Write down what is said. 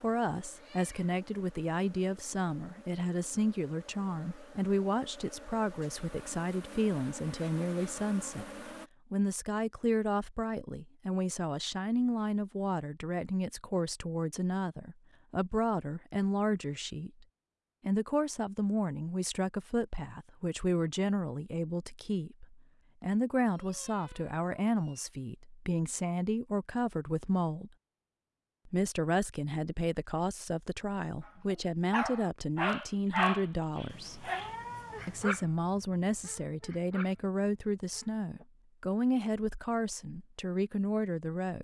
For us, as connected with the idea of summer, it had a singular charm, and we watched its progress with excited feelings until nearly sunset, when the sky cleared off brightly, and we saw a shining line of water directing its course towards another, a broader and larger sheet. In the course of the morning we struck a footpath, which we were generally able to keep, and the ground was soft to our animals' feet, being sandy or covered with mold. Mr. Ruskin had to pay the costs of the trial, which had mounted up to $1,900. Axes and mauls were necessary today to make a road through the snow. Going ahead with Carson to reconnoiter the road,